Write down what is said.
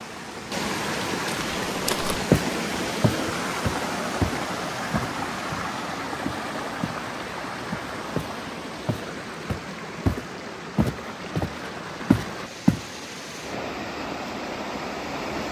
(no speech)